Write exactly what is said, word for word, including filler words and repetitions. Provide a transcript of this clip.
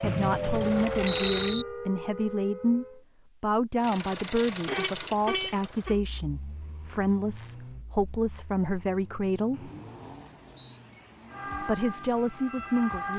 Had not Paulina been weary and heavy laden, bowed down by the burdens of a false accusation, friendless, hopeless from her very cradle? But his jealousy was mingled